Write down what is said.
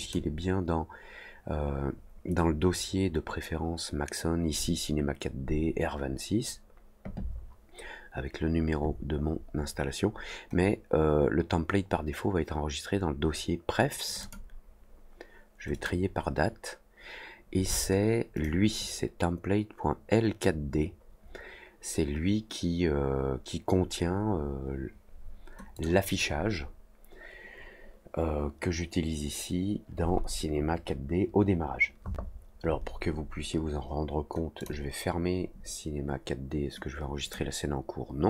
Il est bien dans le dossier de préférence Maxon, ici Cinema 4D R26, avec le numéro de mon installation, mais le template par défaut va être enregistré dans le dossier Prefs. Je vais trier par date, et c'est lui, c'est template.l4d, c'est lui qui contient l'affichage que j'utilise ici dans Cinema 4D au démarrage. Alors pour que vous puissiez vous en rendre compte, je vais fermer Cinema 4D. Est-ce que je vais enregistrer la scène en cours? Non.